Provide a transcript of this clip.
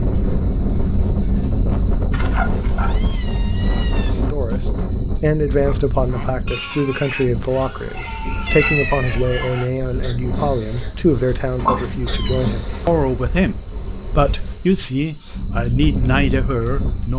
Doris, and advanced upon Naupactus through the country of the Locrians, taking upon his way Orneon and Eupolium, 2 of their towns that refused to join him. Quarrel with him. But, you see, I need neither her nor